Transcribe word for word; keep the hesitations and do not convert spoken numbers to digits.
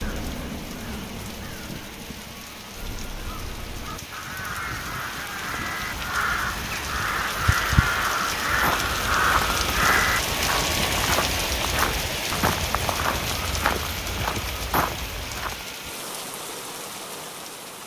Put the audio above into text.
(no speech)